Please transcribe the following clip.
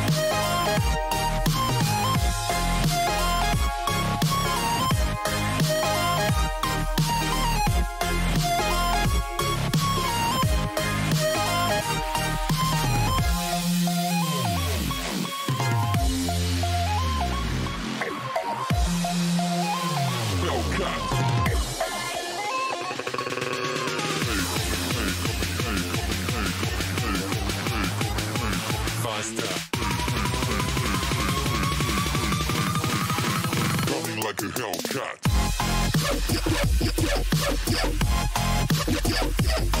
Like a Hellcat.